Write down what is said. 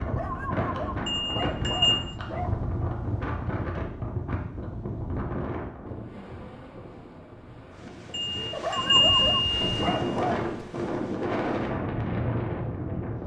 (no speech)